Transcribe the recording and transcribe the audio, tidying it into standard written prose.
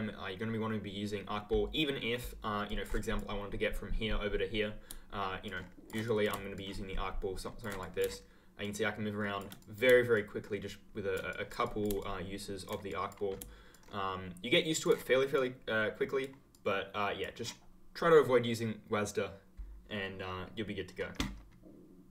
you're going to be wanting to be using arcball, even if, you know, for example, I wanted to get from here over to here. You know, usually I'm going to be using the arcball, something like this. You can see I can move around very, very quickly just with a couple uses of the arcball. You get used to it fairly quickly, but yeah, just try to avoid using WASD and you'll be good to go.